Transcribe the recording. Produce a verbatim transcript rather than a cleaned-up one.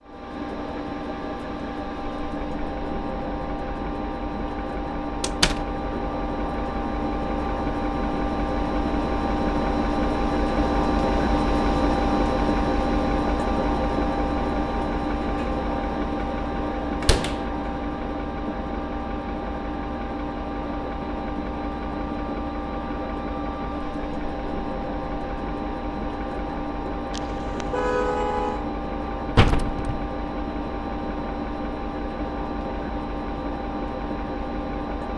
(no speech)